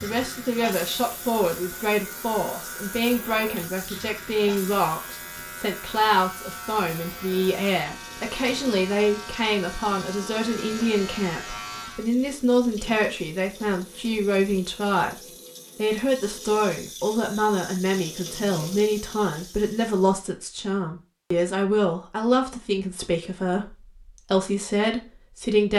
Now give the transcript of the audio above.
The rest of the river shot forward with greater force, and being broken by projecting rocks, sent clouds of foam into the air. Occasionally they came upon a deserted Indian camp, but in this northern territory they found few roving tribes. They had heard the story, all that Mother and Mammy could tell, many times, but it never lost its charm. Yes, I will. I love to think and speak of her, Elsie said, sitting down